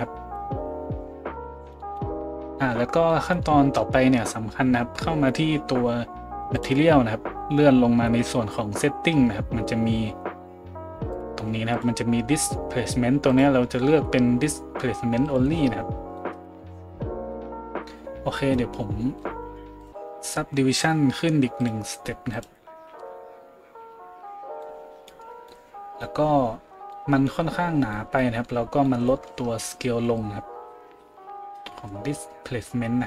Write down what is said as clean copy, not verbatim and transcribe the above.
แล้วก็ขั้นตอนต่อไปเนี่ยสำคัญนะครับเข้ามาที่ตัว Material นะครับเลื่อนลงมาในส่วนของ Setting นะครับมันจะมีตรงนี้นะครับมันจะมี Displacement ตัวนี้เราจะเลือกเป็น Displacement Only นะครับโอเคเดี๋ยวผม Subdivision ขึ้นอีก1 Step นะครับแล้วก็มันค่อนข้างหนาไปนะครับเราก็มาลดตัว Scale ลงนะครับของ Displacement